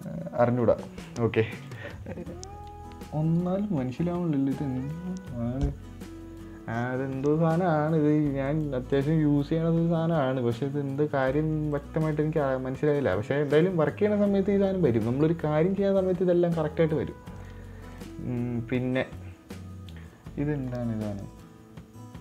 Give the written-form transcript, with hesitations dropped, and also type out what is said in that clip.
അറിഞ്ഞൂടാ. ഓക്കെ, ഒന്നാലും മനസ്സിലാവണില്ല ഇത് അതെന്തോ സാധനമാണ്. ഇത് ഞാൻ അത്യാവശ്യം യൂസ് ചെയ്യണത് സാധനമാണ്, പക്ഷേ ഇത് എന്ത് കാര്യം വ്യക്തമായിട്ട് എനിക്ക് മനസ്സിലായില്ല. പക്ഷേ എന്തായാലും വർക്ക് ചെയ്യുന്ന സമയത്ത് ഈ സാധനം വരും. നമ്മളൊരു കാര്യം ചെയ്യുന്ന സമയത്ത് ഇതെല്ലാം കറക്റ്റായിട്ട് വരും. പിന്നെ ഇതെന്താണ്